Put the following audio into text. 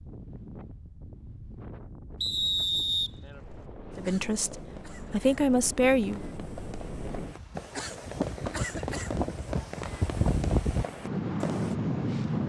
Of interest, I think I must spare you.